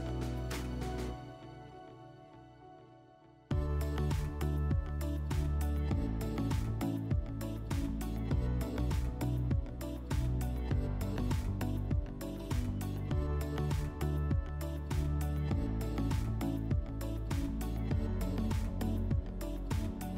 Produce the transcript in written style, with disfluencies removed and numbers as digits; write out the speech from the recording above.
(no speech)